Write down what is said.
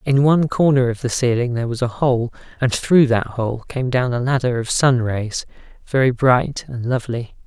In one corner of the ceiling there was a hole, and through that hole came down a ladder of sun rays, very bright and lovely.